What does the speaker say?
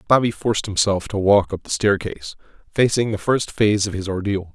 Bobby forced himself to walk up the staircase, facing the first phase of his ordeal.